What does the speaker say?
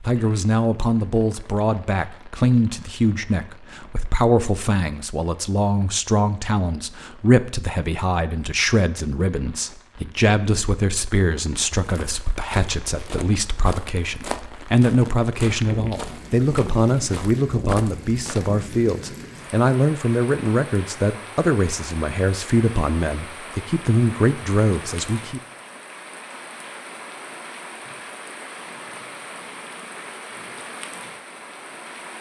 Tiger was now upon the bull's broad back, clinging to the huge neck, with powerful fangs, while its long, strong talons ripped the heavy hide into shreds and ribbons. They jabbed us with their spears and struck at us with the hatchets at the least provocation, and at no provocation at all. They look upon us as we look upon the beasts of our fields, and I learned from their written records that other races of mahars feed upon men. They keep them in great droves as we keep...